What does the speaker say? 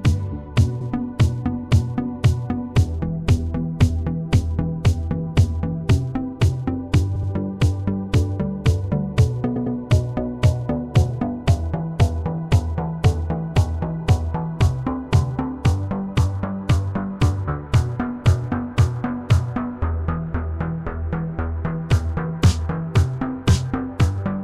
(no speech)